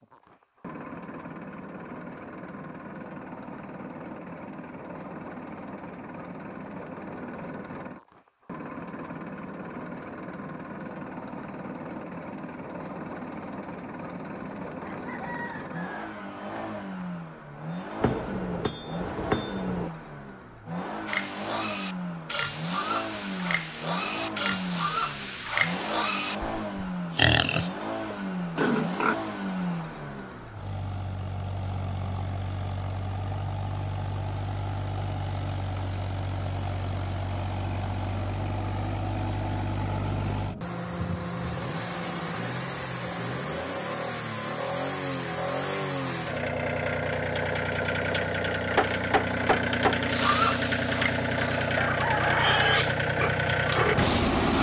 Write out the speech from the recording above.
(no speech)